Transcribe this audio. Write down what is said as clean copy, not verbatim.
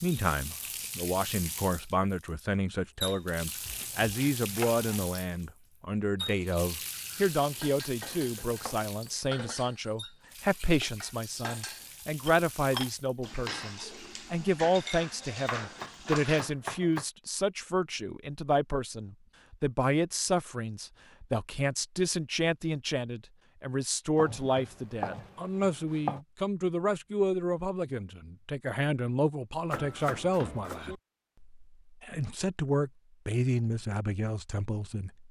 Meantime, the Washington correspondents were sending such telegrams as these abroad in the land, under date of... Here Don Quixote, too, broke silence, saying to Sancho, "Have patience, my son, and gratify these noble persons, and give all thanks to heaven that it has infused such virtue into thy person, that by its sufferings thou canst disenchant the enchanted, and restore to life the dead." Unless we come to the rescue of the Republicans and take a hand in local politics ourselves, my lad. And set to work bathing Miss Abigail's temples and